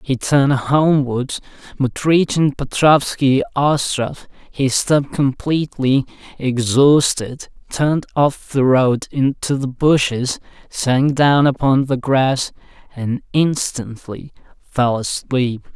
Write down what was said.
He turned homewards, but reaching Petrovsky Ostrov, he stopped completely exhausted, turned off the road into the bushes, sank down upon the grass, and instantly fell asleep.